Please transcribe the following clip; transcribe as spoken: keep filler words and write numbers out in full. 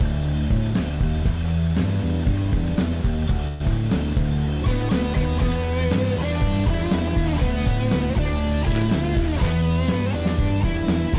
(no speech)